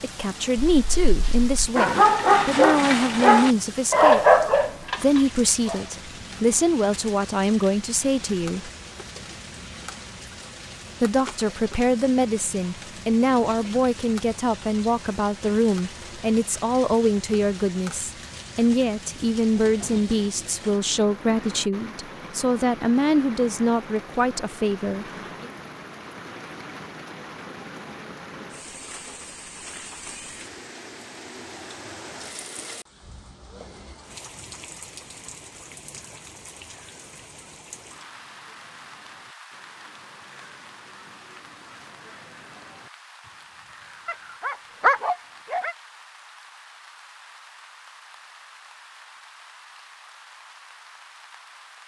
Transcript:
It captured me too, in this way, but now I have no means of escape. Then he proceeded, "Listen well to what I am going to say to you." The doctor prepared the medicine, and now our boy can get up and walk about the room, and it's all owing to your goodness. And yet, even birds and beasts will show gratitude, so that a man who does not requite a favor